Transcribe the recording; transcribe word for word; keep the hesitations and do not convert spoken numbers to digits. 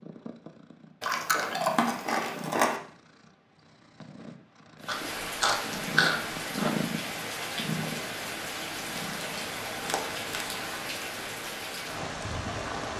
(no speech)